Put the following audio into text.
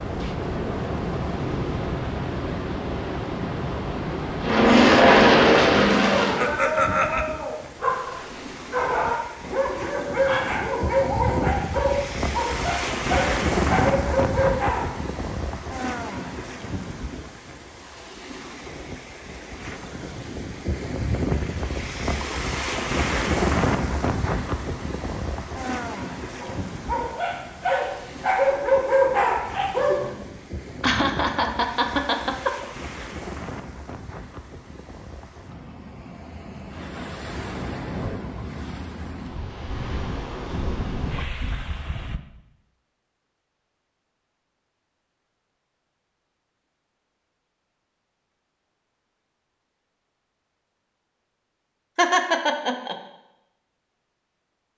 (no speech)